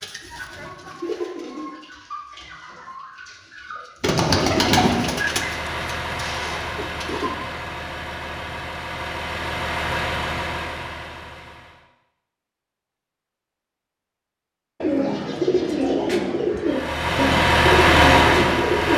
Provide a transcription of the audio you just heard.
(no speech)